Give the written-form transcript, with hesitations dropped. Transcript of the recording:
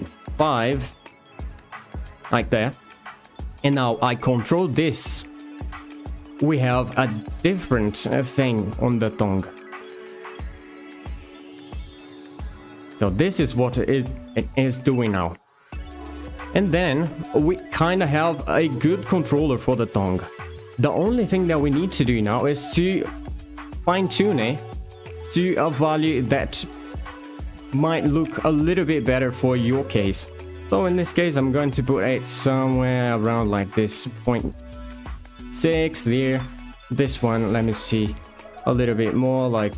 5 like that. And now I control this. We have a different thing on the tongue. So this is what it is doing now. And then we kind of have a good controller for the tongue. The only thing that we need to do now is to fine-tune it to a value that might look a little bit better for your case. So in this case, I'm going to put it somewhere around like this 0.6 there. This one, let me see, a little bit more like